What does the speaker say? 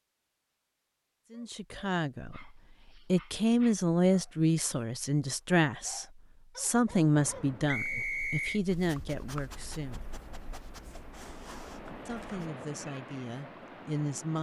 In Chicago. It came as a last resource in distress. Something must be done if he did not get work soon. Something of this idea in his mind.